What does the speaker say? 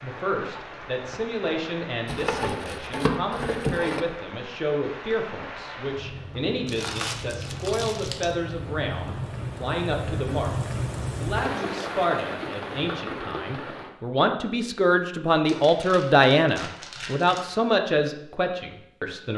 First, that simulation and dissimulation commonly carry with them a show of fearfulness, which, in any business that spoils the feathers of Rheon flying up to the mark. The lads of Sparta, of ancient time, were wont to be scourged upon the altar of Diana, without so much as quenching thirst.